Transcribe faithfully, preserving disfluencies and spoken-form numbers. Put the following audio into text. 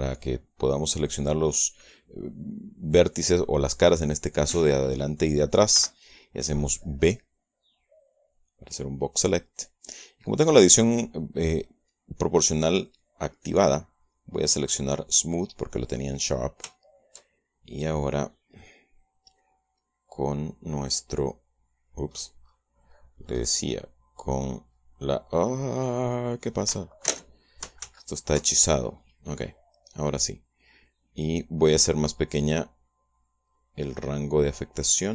para que podamos seleccionar los vértices o las caras, en este caso de adelante y de atrás. Y hacemos B para hacer un box select. Y como tengo la edición eh, proporcional activada, voy a seleccionar smooth porque lo tenía en sharp. Y ahora con nuestro, ups, le decía, con la, ah, ¿qué pasa? Esto está hechizado. Ok, ahora sí. Y voy a hacer más pequeña el rango de afectación.